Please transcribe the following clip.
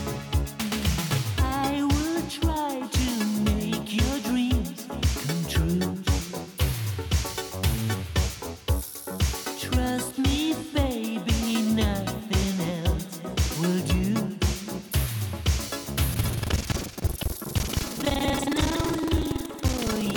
(no speech)